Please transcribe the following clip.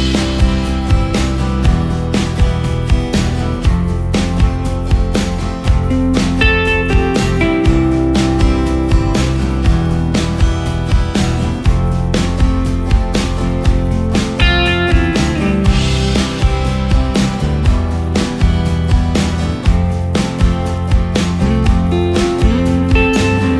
(no speech)